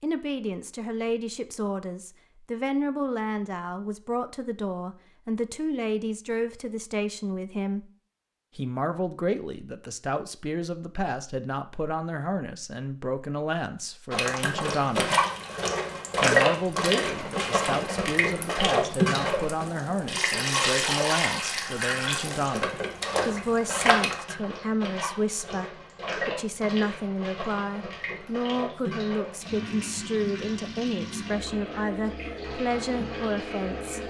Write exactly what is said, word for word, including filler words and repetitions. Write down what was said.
In obedience to her ladyship's orders, the venerable landau was brought to the door, and the two ladies drove to the station with him. He marveled greatly that the stout spears of the past had not put on their harness and broken a lance for their ancient honor. He marveled greatly that the stout spears of the past had not put on their harness and broken a lance for their ancient honor. His voice sank to an amorous whisper, but she said nothing in reply, nor could her looks be construed into any expression of either pleasure or offence.